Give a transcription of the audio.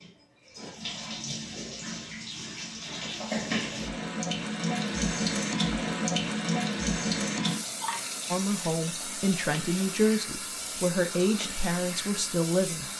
Former home in Trenton, New Jersey, where her aged parents were still living.